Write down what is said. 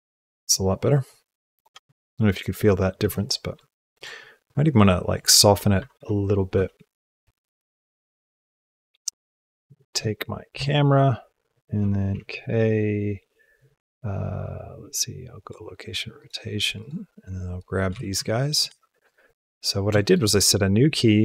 It's a lot better. I don't know if you could feel that difference, but I might even want to like soften it a little bit. Take my camera and then K, let's see, I'll go location rotation and then I'll grab these guys. So what I did was I set a new key